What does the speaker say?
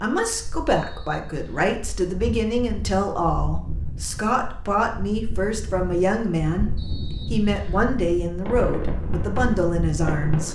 I must go back by good rights to the beginning and tell all. Scott bought me first from a young man he met one day in the road with a bundle in his arms.